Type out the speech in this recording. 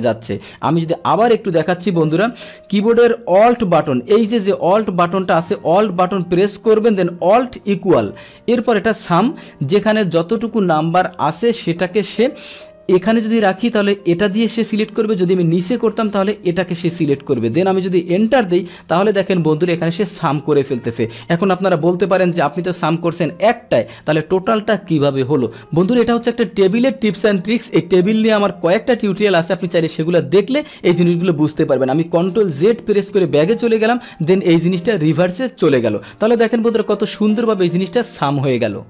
যাচ্ছে। আমি যদি আবার একটু দেখাচ্ছি বন্ধুরা, কিবোর্ডের অল্ট বাটন, এই যে অল্ট বাটনটা আছে, অল্ট বাটন প্রেস করবেন, দেন অল্ট ইকুয়াল, এরপর এটা সাম, যেখানে যতটুকু নাম্বার আছে সেটাকে সে এখানে যদি রাখি তাহলে এটা দিয়ে সে সিলেক্ট করবে, যদি আমি নিচে করতাম তাহলে এটাকে সে সিলেক্ট করবে। দেন আমি যদি এন্টার দিই তাহলে দেখেন বন্ধুরা এখানে সে সাম করে ফেলতেছে। এখন আপনারা বলতে পারেন যে আপনি তো সাম করছেন একটায়, তাহলে টোটালটা কিভাবে হলো? বন্ধুরা এটা হচ্ছে একটা টেবিলের টিপস অ্যান্ড ট্রিক্স। এই টেবিল নিয়ে আমার কয়েকটা টিউটোরিয়াল আছে, আপনি চাইলে সেগুলো দেখলে এই জিনিসগুলো বুঝতে পারবেন। আমি কন্ট্রোল জেড প্রেস করে ব্যাগে চলে গেলাম, দেন এই জিনিসটা রিভার্সে চলে গেল। তাহলে দেখেন বন্ধুরা কত সুন্দরভাবে এই জিনিসটা সাম হয়ে গেল।